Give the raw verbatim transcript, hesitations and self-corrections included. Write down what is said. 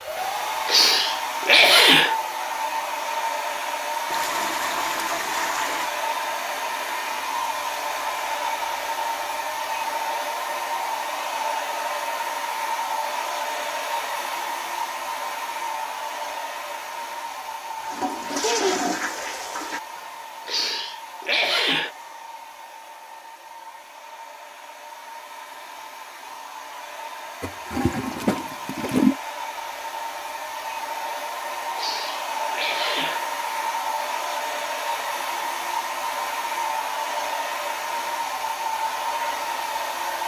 (no speech)